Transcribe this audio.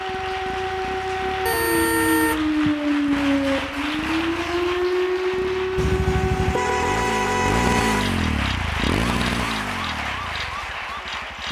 (no speech)